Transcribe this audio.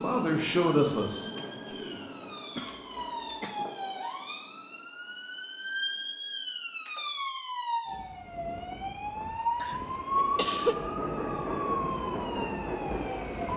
Father showed us